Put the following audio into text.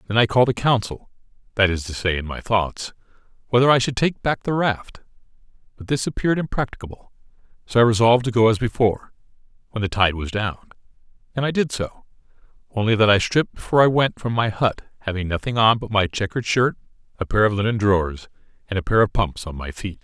Then I called a council, that is to say in my thoughts, whether I should take back the raft. But this appeared impracticable, so I resolved to go as before, when the tide was down. And I did so, only that I stripped before I went from my hut, having nothing on but my checkered shirt, a pair of linen drawers, and a pair of pumps on my feet.